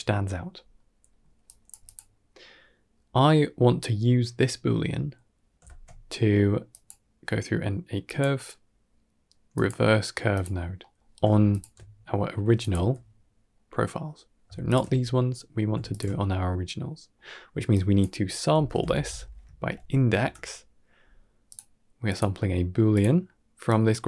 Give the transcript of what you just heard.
stands out. I want to use this Boolean to go through a curve, reverse curve node on our original profiles. So not these ones, we want to do it on our originals, which means we need to sample this by index. We are sampling a Boolean from this